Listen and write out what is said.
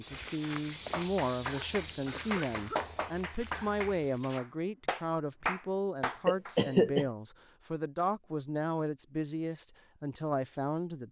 to see more of the ships and see them, and picked my way among a great crowd of people and carts and bales, for the dock was now at its busiest, until I found the